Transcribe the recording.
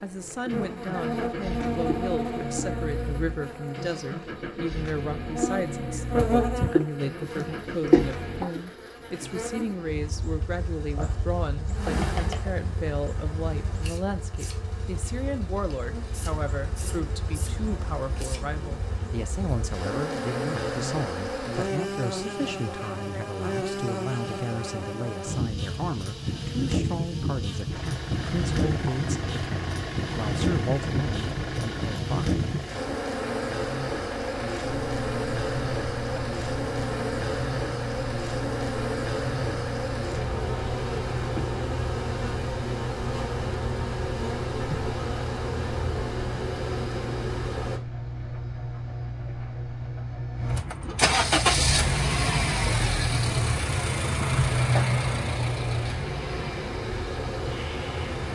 As the sun went down behind the low hills which separate the river from the desert, leaving their rocky sides and scarped to emulate the verdant clothing of the moon, its receding rays were gradually withdrawn like a transparent veil of light from the landscape. The Assyrian warlord, however, proved to be too powerful a rival. The assailants, however, did not disarm, but after sufficient time had elapsed to allow the garrison to lay aside their armor, two strong parties attacked the principal gates of the camp, while Sir Walter Manny went close by.